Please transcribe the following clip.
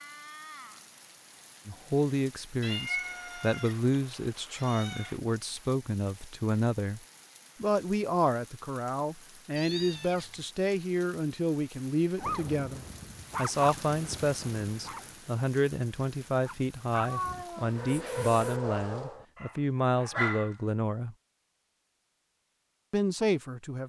A holy experience that would lose its charm if it were spoken of to another. But we are at the corral, and it is best to stay here until we can leave it together. I saw fine specimens 125 feet high on deep bottom land a few miles below Glenora. Been safer to have